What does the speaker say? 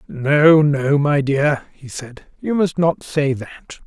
"No, no, my dear," he said, "you must not say that.